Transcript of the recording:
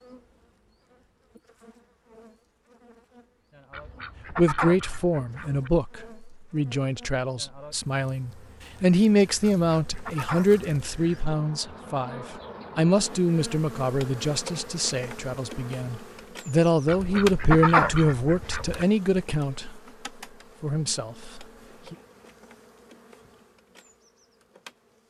With great form in a book, rejoined Traddles, smiling, and he makes the amount 103 pounds 5. I must do Mr. Micawber the justice to say, Traddles began, that although he would appear not to have worked to any good account for himself,